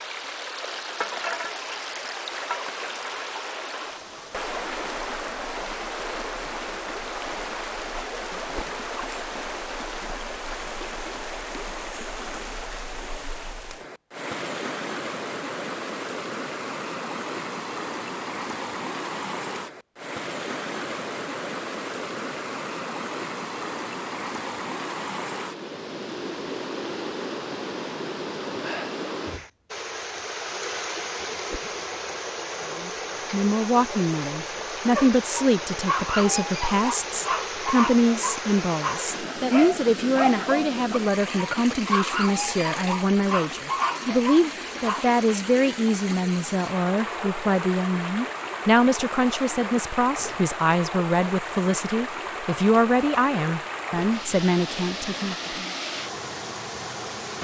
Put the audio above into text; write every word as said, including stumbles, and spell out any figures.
No more walking, Mother. Nothing but sleep to take the place of repasts, companies, and balls. That means that if you are in a hurry to have the letter from the Comte de Guiche for Monsieur, I have won my wager. You believe that that is very easy, Mademoiselle Aure, replied the young man. Now, Mister Cruncher, said Miss Pross, whose eyes were red with felicity, if you are ready, I am. Done, said Manicamp, taking off the pen.